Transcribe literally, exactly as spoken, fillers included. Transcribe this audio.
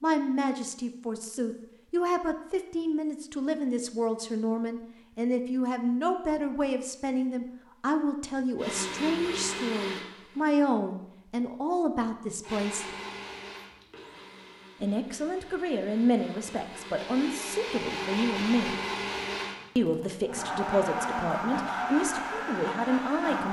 My majesty, forsooth, you have but fifteen minutes to live in this world, Sir Norman, and if you have no better way of spending them, I will tell you a strange story, my own, and all about this place. An excellent career in many respects, but unsuitable for you and me. You of the Fixed Deposits Department, and Mister Cornbury had an eye